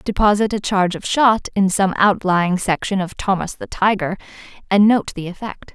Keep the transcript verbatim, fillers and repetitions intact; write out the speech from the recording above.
Deposit a charge of shot in some outlying section of Thomas the Tiger, and note the effect.